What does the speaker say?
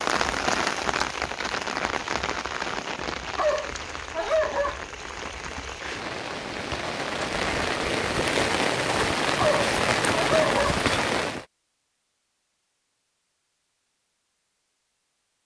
(no speech)